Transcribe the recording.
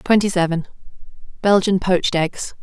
27. Belgian poached eggs.